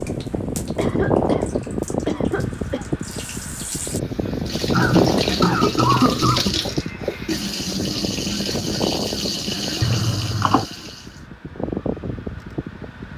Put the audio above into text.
(no speech)